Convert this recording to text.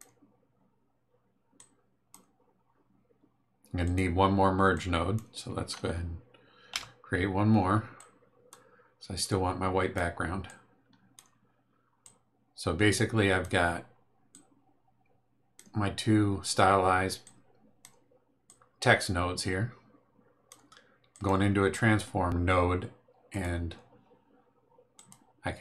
I'm going to need one more merge node, so let's go ahead and create one more. So I still want my white background. So basically I've got my two stylized text nodes here going into a transform node, and